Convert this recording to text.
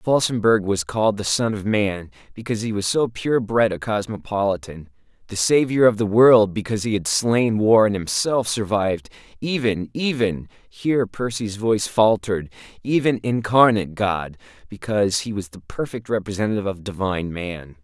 Felsenburgh was called the Son of Man because he was so purebred a cosmopolitan, the savior of the world because he had slain war and himself survived, even, here Percy's voice faltered, even incarnate God, because he was the perfect representative of divine man.